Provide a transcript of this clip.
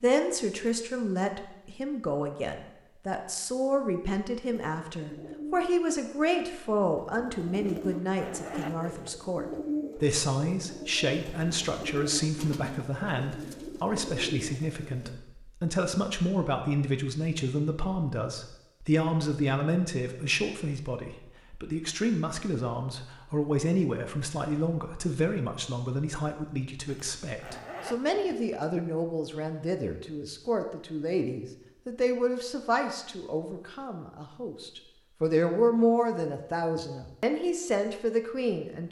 Then Sir Tristram let him go again, that sore repented him after, for he was a great foe unto many good knights of King Arthur's court. Their size, shape, and structure, as seen from the back of the hand, are especially significant, and tell us much more about the individual's nature than the palm does. The arms of the Alimentive are short for his body, but the extreme muscular's arms are always anywhere from slightly longer to very much longer than his height would lead you to expect. So many of the other nobles ran thither to escort the two ladies, that they would have sufficed to overcome a host, for there were more than 1,000 of them. Then he sent for the queen and